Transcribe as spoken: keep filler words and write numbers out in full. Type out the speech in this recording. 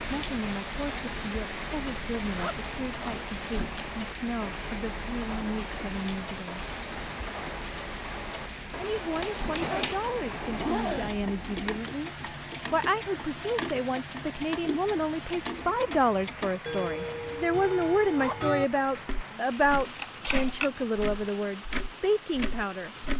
Nothing in my portraits to you ever thrilled me like the clear sights and tastes and smells of those three long weeks seven years ago. And you've won your twenty-five dollars, continued Diana jubilantly. Why, I heard Priscilla say once that the Canadian woman only pays five dollars for a story. There wasn't a word in my story about... about... and choked a little over the word. Baking powder.